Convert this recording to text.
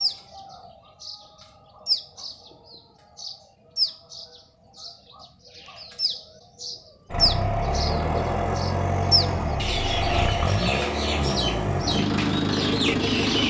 (no speech)